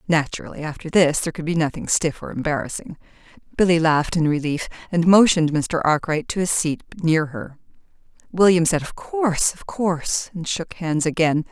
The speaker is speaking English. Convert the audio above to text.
Naturally, after this, there could be nothing stiff or embarrassing. Billy laughed in relief and motioned Mr. Arkwright to a seat near her. William said, "Of course," and shook hands again,